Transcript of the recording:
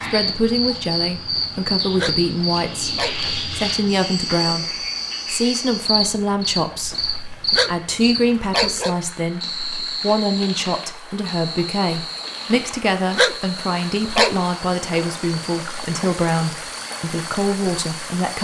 Spread the pudding with jelly and cover with the beaten whites. Set in the oven to brown. Season and fry some lamb chops. Add 2 green peppers sliced thin, 1 onion chopped and a herb bouquet. Mix together and fry in deep hot lard by the tablespoonful until brown, with cold water and let